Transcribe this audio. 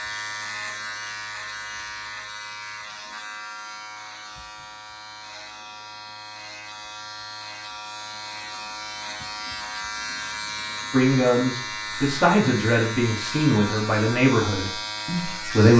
Ring guns. Besides a dread of being seen with her by the neighborhood. So they